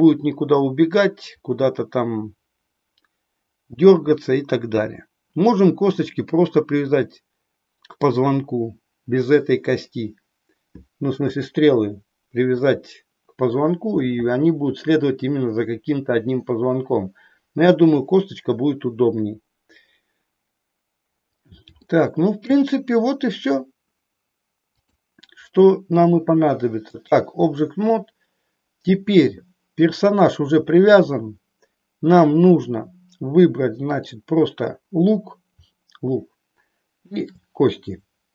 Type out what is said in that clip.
будет никуда убегать, куда-то там дергаться и так далее. Можем косточки просто привязать к позвонку без этой кости. Ну, в смысле, стрелы привязать к позвонку, и они будут следовать именно за каким-то одним позвонком. Но я думаю, косточка будет удобней. Так, ну, в принципе, вот и все, что нам и понадобится. Так, Object Mode. Теперь персонаж уже привязан. Нам нужно выбрать, значит, просто лук и кости.